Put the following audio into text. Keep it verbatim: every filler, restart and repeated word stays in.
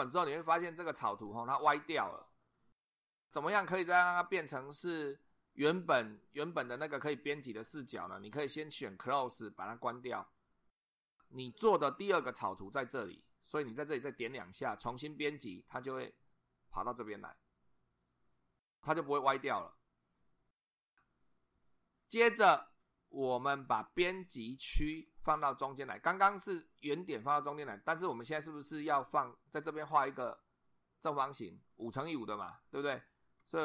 之后你会发现这个草图、哦、它歪掉了。怎么样可以再让它变成是原本原本的那个可以编辑的视角呢？你可以先选 Close 把它关掉。你做的第二个草图在这里，所以你在这里再点两下重新编辑，它就会跑到这边来，它就不会歪掉了。接着我们把编辑区放到中间来，刚刚是原点放到中间来，但是我们现在是不是要放在这边画一个正方形五乘以五的嘛，对不对？